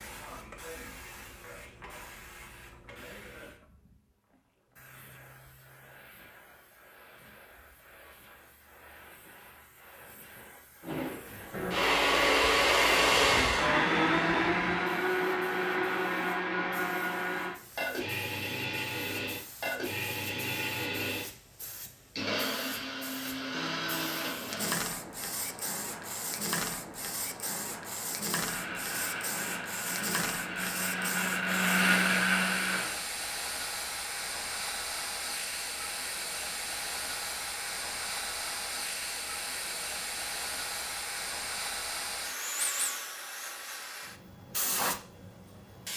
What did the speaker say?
(no speech)